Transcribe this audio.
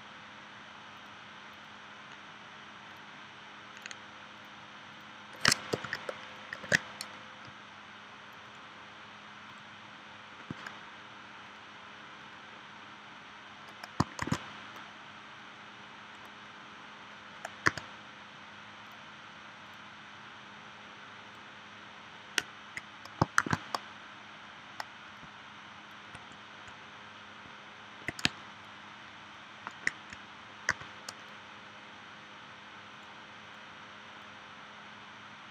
(no speech)